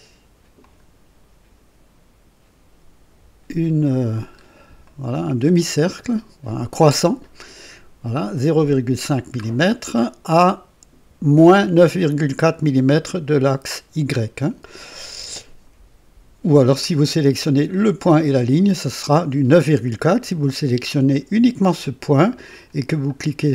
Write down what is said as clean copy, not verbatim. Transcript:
un demi-cercle, un croissant, 0,5 mm à moins 9,4 mm de l'axe Y. Ou alors si vous sélectionnez le point et la ligne, ce sera du 9,4. Si vous le sélectionnez uniquement ce point et que vous cliquez